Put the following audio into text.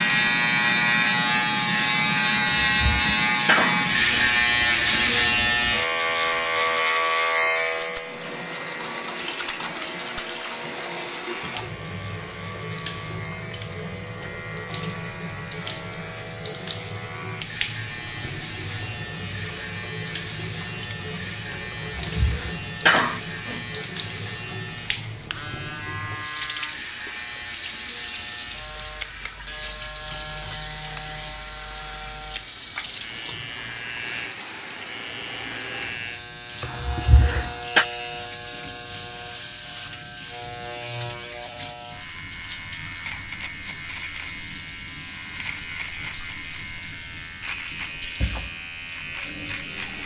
(no speech)